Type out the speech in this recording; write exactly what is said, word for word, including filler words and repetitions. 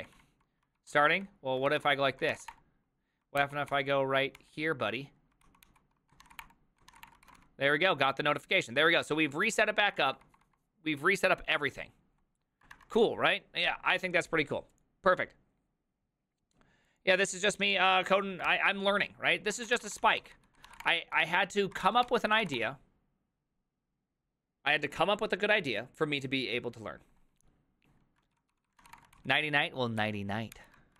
Starting? Well, what if I go like this? What happens if I go right here, buddy? There we go. Got the notification. There we go. So we've reset it back up. We've reset up everything. Cool, right? Yeah, I think that's pretty cool. Perfect. Yeah, this is just me uh, coding. I, I'm learning, right? This is just a spike. I, I had to come up with an idea. I had to come up with a good idea for me to be able to learn. Nighty-night? Well, nighty-night.